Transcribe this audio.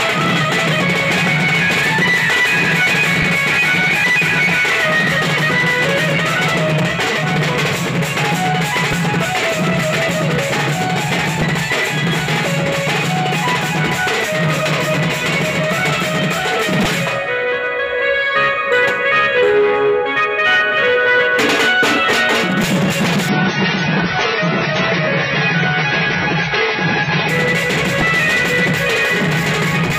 (no speech)